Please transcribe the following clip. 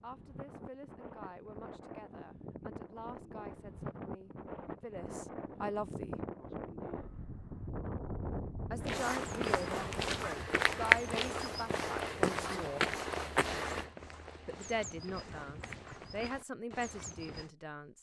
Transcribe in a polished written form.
After this, Phyllis and Guy were much together, and at last Guy said suddenly, "Phyllis, I love thee." As the giant wheel began to stroke, Guy raised his backpack once more. But the dead did not dance. They had something better to do than to dance.